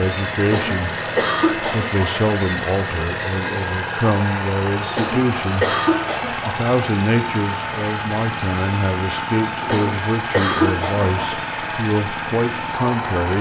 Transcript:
education that they seldom alter or overcome their institution. 1,000 natures of my time have escaped his virtue or vice, who are quite contrary